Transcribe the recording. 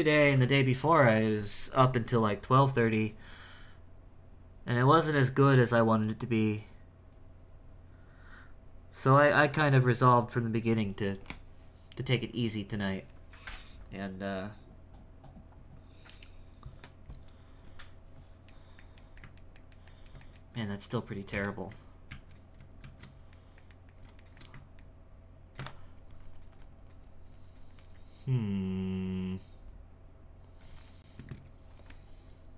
Today and the day before I was up until like 12:30, and it wasn't as good as I wanted it to be. So I kind of resolved from the beginning to take it easy tonight, and man, that's still pretty terrible.